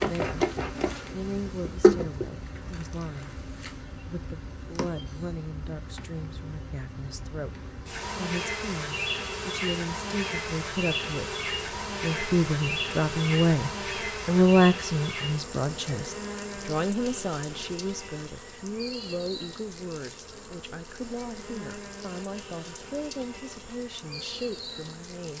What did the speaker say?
There, hanging below the stairway, he was lying, with the blood running in dark streams from the gap in his throat, while his hands, which he had instinctively put up to it, were feebly dropping away and relaxing in his broad chest. Drawing him aside, she whispered a few low, eager words which I could not hear, for my thought a thrill of anticipation shot through my veins.